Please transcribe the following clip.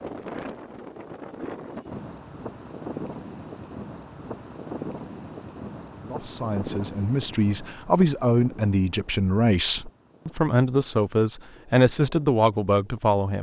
Lost sciences and mysteries of his own and the Egyptian race from under the sofas and assisted the Wogglebug to follow him.